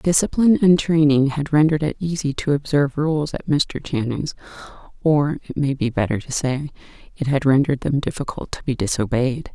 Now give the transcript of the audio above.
Discipline and training had rendered it easy to observe rules at Mr. Channing's, or, it may be better to say, it had rendered them difficult to be disobeyed.